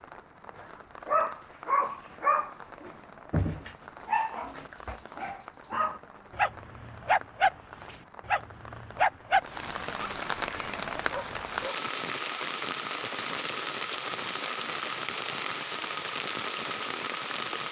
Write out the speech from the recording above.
(no speech)